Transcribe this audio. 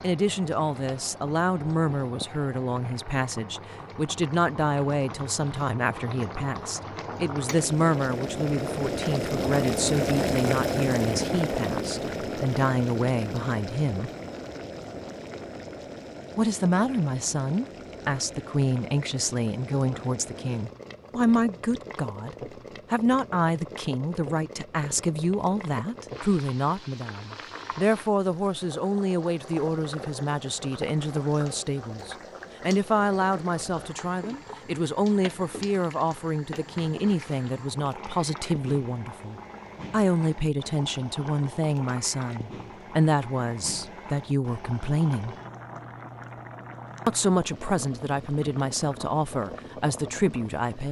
In addition to all this, a loud murmur was heard along his passage, which did not die away till some time after he had passed. It was this murmur which Louis XIV regretted so deeply not hearing as he passed, and dying away behind him. "What is the matter, my son?" asked the queen anxiously and going towards the king. "Why, my good God, have not I, the king, the right to ask of you all that?" "Truly not, madame. Therefore the horses only await the orders of His Majesty to enter the royal stables, and if I allowed myself to try them, it was only for fear of offering to the king anything that was not positively wonderful. I only paid attention to one thing, my son, and that was that you were complaining. Not so much a present that I permitted myself to offer as the tribute I paid.